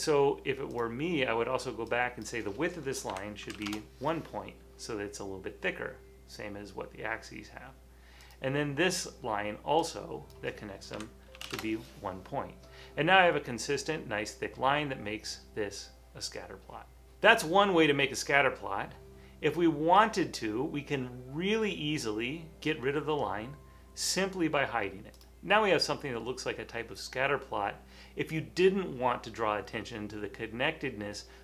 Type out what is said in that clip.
So if it were me, I would also go back and say the width of this line should be 1 point, so that it's a little bit thicker, same as what the axes have. And then this line also that connects them should be 1 point. And now I have a consistent, nice thick line that makes this a scatter plot. That's one way to make a scatter plot. If we wanted to, we can really easily get rid of the line simply by hiding it. Now we have something that looks like a type of scatter plot if you didn't want to draw attention to the connectedness